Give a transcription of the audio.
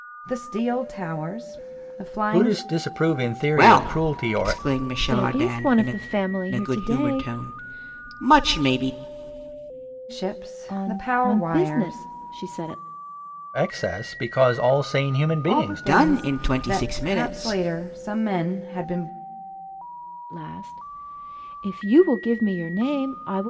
The steel towers, the flying... Buddhists disapproving theory of cruelty or... exclaimed Michel Ardan one of the family in a good humored tone. Much, maybe. Ships, the power wires. Business, she said it. Excess, because all sane human beings... Done in 26 minutes. Later, some men had been... Last. If you will give me your name, I will...